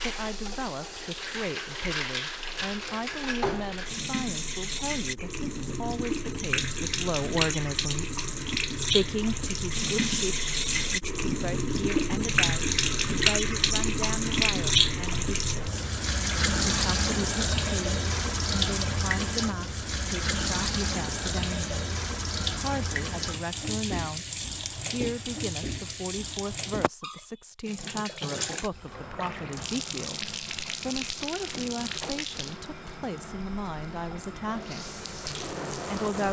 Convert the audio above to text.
that I developed with great rapidity, and I believe men of science will tell you that this is always the case with low organisms. Sticking to his good ship, which could both hear and obey, he bade it run down the whale and the discus. He fastened his spears, and then climbed the mast to keep a sharp look-out for danger. Hardly had the rector announced, "Here beginneth the 44th verse of the 16th chapter of the book of the prophet Ezekiel," than a sort of relaxation took place in the mind I was attacking; and although